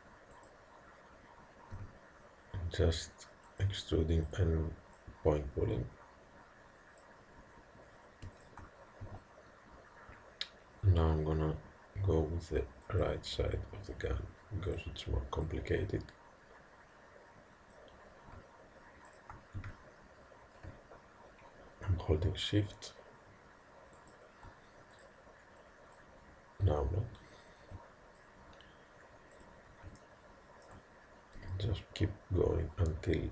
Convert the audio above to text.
just extruding and point pulling. Now I'm gonna go with the right side of the gun because it's more complicated. I'm holding shift. Now not. Just keep going until